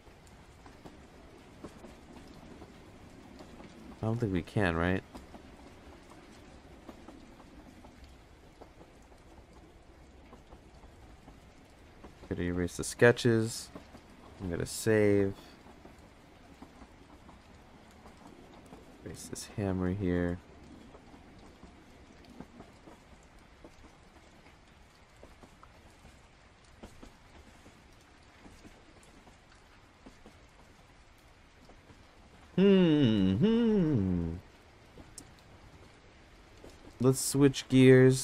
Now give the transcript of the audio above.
I don't think we can, right? I'm gonna erase the sketches. I'm gonna save. Erase this hammer here. Let's switch gears.